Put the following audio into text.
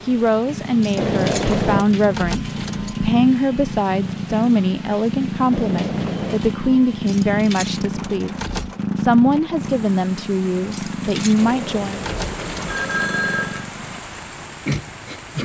He rose and made her a profound reverence, paying her besides so many elegant compliments that the queen became very much displeased. "Some one has given them to you that you might join."